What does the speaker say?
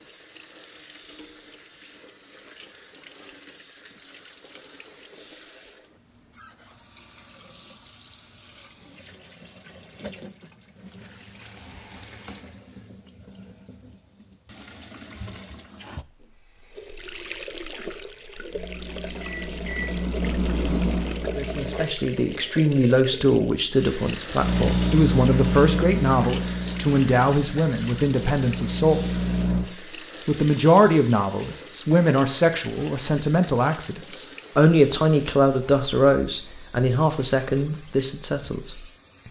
Especially the extremely low stool which stood upon its platform. He was one of the first great novelists to endow his women with independence of soul. With the majority of novelists, women are sexual or sentimental accidents. Only a tiny cloud of dust arose, and in half a second this had settled.